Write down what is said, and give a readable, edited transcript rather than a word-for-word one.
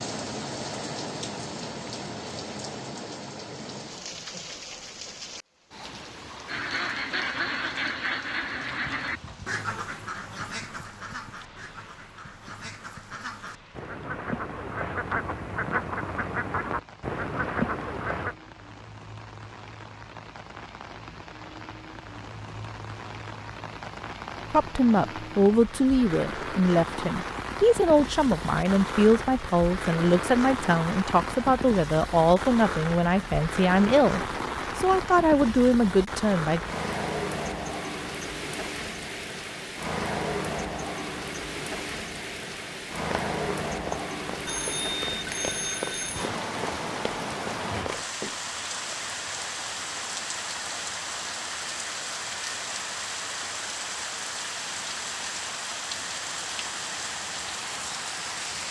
Propped him up over to leeward and left him. He's an old chum of mine and feels my pulse and looks at my tongue and talks about the weather all for nothing when I fancy I'm ill. So I thought I would do him a good turn by